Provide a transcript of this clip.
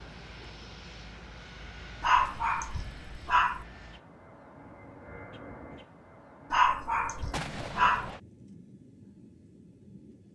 (no speech)